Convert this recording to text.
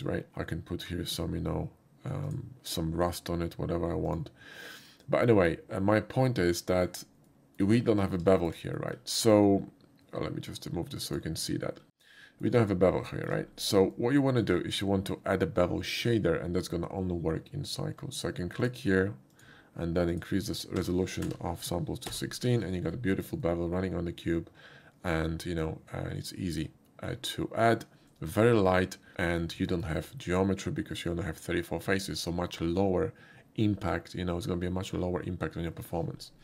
right? I can put here some, you know, some rust on it, whatever I want. But anyway, my point is that we don't have a bevel here, right? So let me just move this so you can see that. We don't have a bevel here, right? So what you want to do is you want to add a bevel shader, and that's going to only work in Cycle. So I can click here and then increase this resolution of samples to 16, and you got a beautiful bevel running on the cube. And you know, it's easy to add, very light, and you don't have geometry because you only have 34 faces, so much lower impact, you know, it's going to be a much lower impact on your performance.